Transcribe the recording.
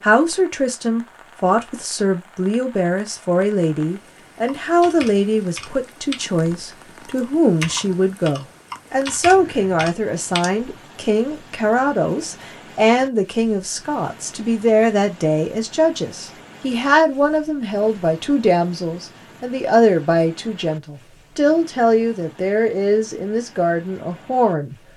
How Sir Tristram fought with Sir Bleoberis for a lady, and how the lady was put to choice to whom she would go. And so King Arthur assigned King Carados and the King of Scots to be there that day as judges. He had one of them held by 2 damsels, and the other by 2 gentle. Still tell you that there is in this garden a horn,